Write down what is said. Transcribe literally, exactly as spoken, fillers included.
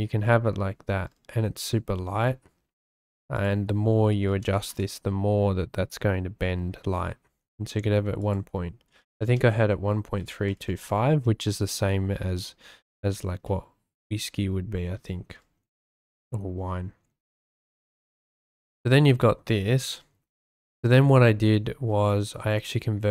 You can have it like that, and it's super light. And the more you adjust this, the more that that's going to bend light. And so you could have it at one point. I think I had it one point three two five, which is the same as as like what whiskey would be, I think, or wine. So then you've got this. So then what I did was I actually converted